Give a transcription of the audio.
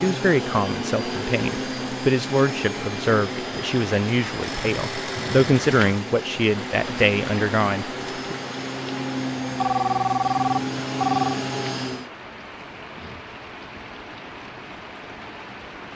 She was very calm and self-contained, but his lordship observed that she was unusually pale, though considering what she had that day undergone.